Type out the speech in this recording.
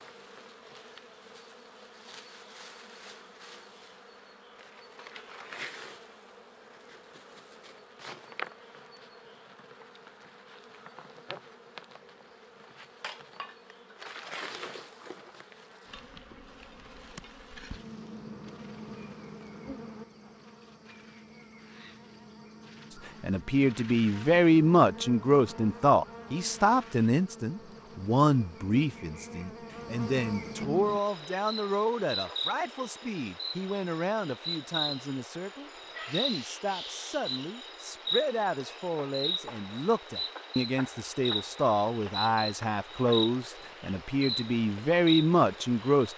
and appeared to be very much engrossed in thought. He stopped an instant, one brief instant, and then tore off down the road at a frightful speed. He went around a few times in a circle, then he stopped suddenly, spread out his forelegs, and looked at me against the stable stall with eyes half closed, and appeared to be very much engrossed.